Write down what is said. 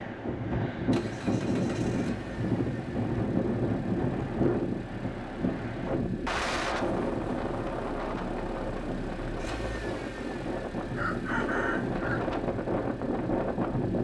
(no speech)